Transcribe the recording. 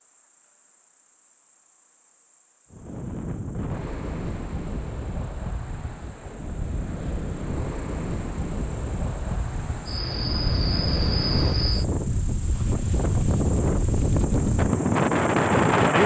(no speech)